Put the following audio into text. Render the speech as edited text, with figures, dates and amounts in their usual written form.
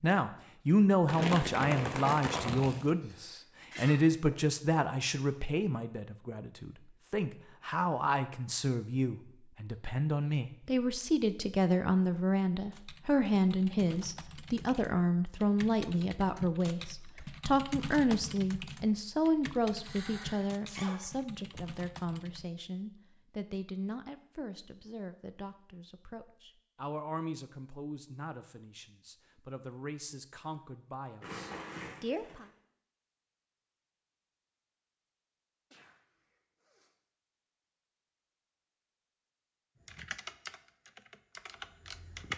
Now, you know how much I am obliged to your goodness, and it is but just that I should repay my debt of gratitude. Think how I can serve you, and depend on me." They were seated together on the veranda, her hand in his, the other arm thrown lightly about her waist, talking earnestly, and so engrossed with each other and the subject of their conversation that they did not at first observe the doctor's approach. "Our armies are composed not of Phoenicians, but of the races conquered by us." "Dear Papa."